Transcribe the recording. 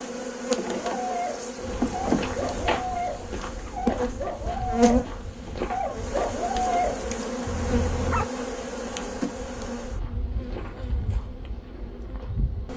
(no speech)